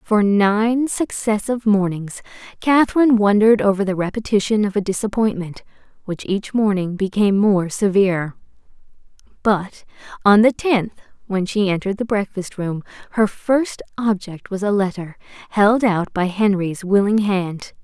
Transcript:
For 9 successive mornings, Catherine wondered over the repetition of a disappointment, which each morning became more severe. But on the 10th, when she entered the breakfast room, her first object was a letter, held out by Henry's willing hand.